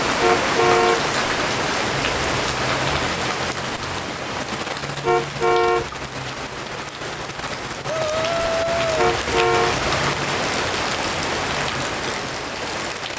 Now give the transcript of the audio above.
(no speech)